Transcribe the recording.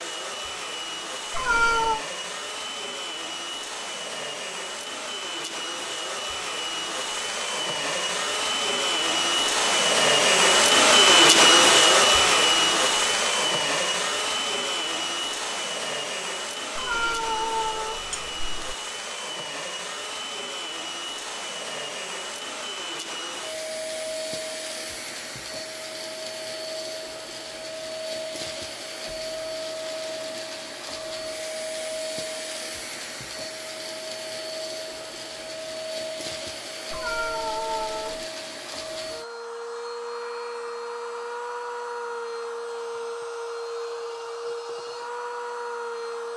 (no speech)